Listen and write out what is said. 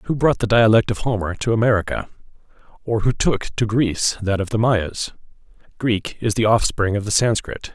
Who brought the dialect of Homer to America? Or who took to Greece that of the Mayas? Greek is the offspring of the Sanskrit,